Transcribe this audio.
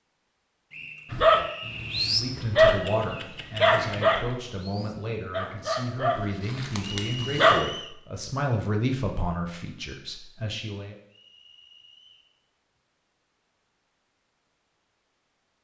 leaped into the water, and as I approached a moment later I could see her breathing deeply and gratefully, a smile of relief upon her features as she lay